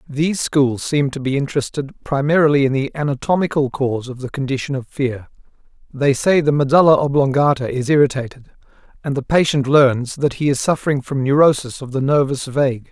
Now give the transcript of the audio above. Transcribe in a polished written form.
These schools seem to be interested primarily in the anatomical cause of the condition of fear. They say the medulla oblongata is irritated, and the patient learns that he is suffering from neurosis of the nervus vague.